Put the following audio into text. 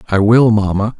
I will, Mama.